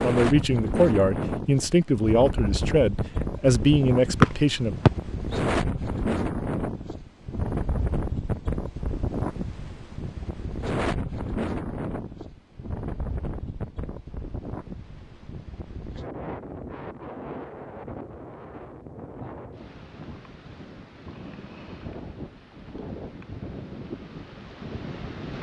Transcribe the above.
On reaching the courtyard, he instinctively altered his tread, as being in expectation of